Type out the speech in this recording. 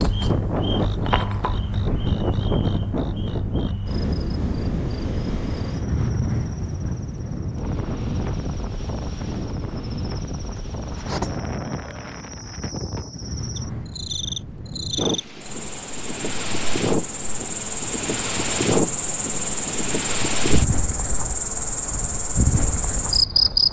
(no speech)